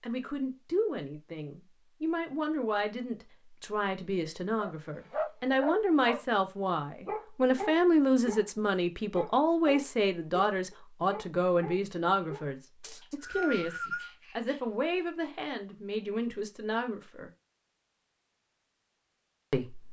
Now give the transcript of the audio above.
and we couldn't do anything. You might wonder why I didn't try to be a stenographer. And I wonder myself why. When a family loses its money, people always say the daughters ought to go and be stenographers. It's curious, as if a wave of the hand made you into a stenographer.